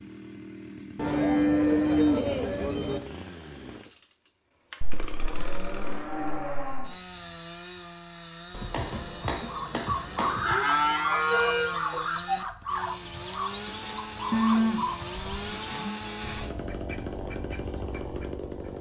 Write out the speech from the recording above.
(no speech)